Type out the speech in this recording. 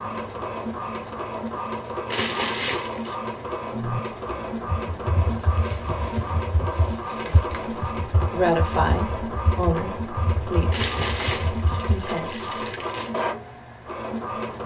Ratify, owner, leave, content.